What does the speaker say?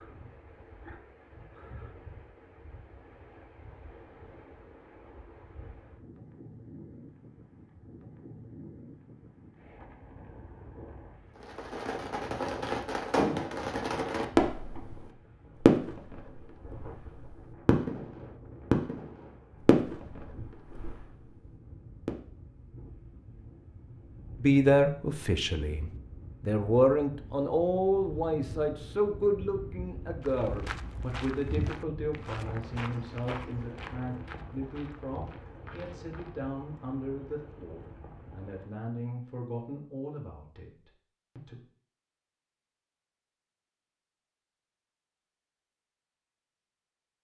Be there officially. There weren't on all Wyeside so good-looking a girl, but with the difficulty of balancing himself in the little craft, he had set it down under the thwart, and at landing forgotten all about it.